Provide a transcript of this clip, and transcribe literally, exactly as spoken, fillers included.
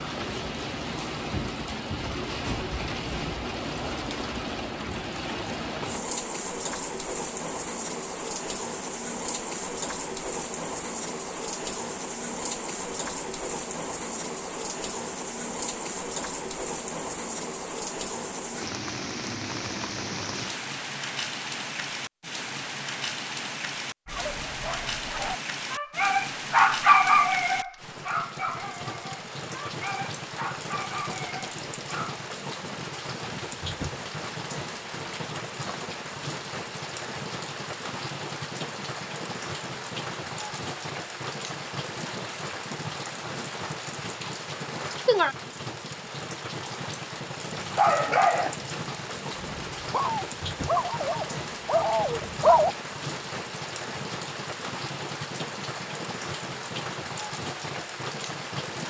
dengar.